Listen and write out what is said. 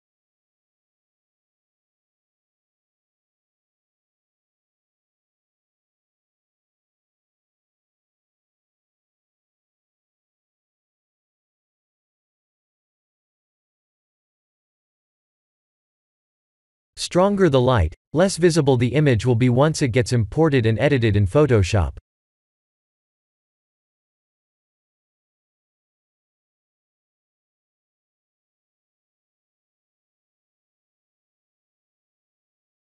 Stronger the light, less visible the image will be once it gets imported and edited in Photoshop.